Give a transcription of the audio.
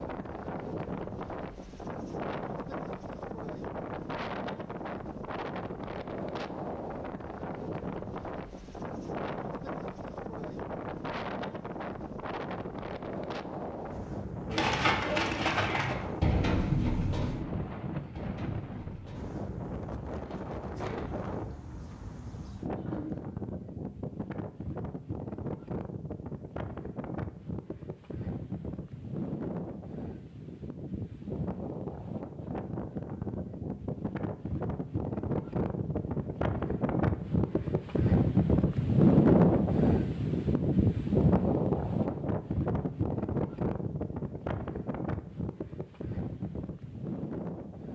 (no speech)